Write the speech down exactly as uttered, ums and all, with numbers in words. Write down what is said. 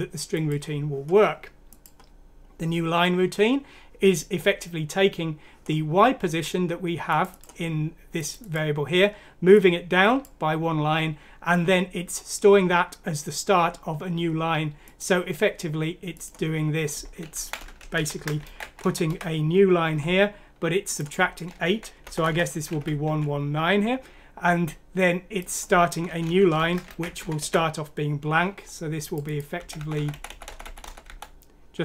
that the string routine will work. The new line routine is effectively taking the Y position that we have in this variable here, moving it down by one line, and then it's storing that as the start of a new line. So effectively it's doing this, it's basically putting a new line here, but it's subtracting eight, so I guess this will be one one nine here, and then it's starting a new line which will start off being blank, so this will be effectively